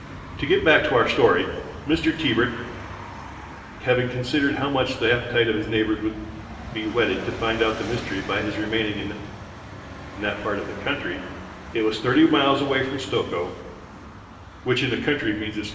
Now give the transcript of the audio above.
To get back to our story, Mr. Tebert, having considered how much the appetite of his neighbors would be whetted to find out the mystery by his remaining in that part of the country, it was 30 miles away from Stokoe, which in the country means it's